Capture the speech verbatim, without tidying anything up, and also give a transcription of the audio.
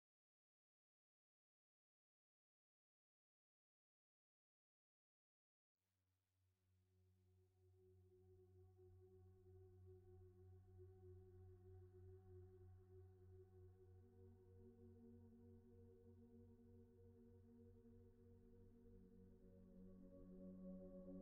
(no speech)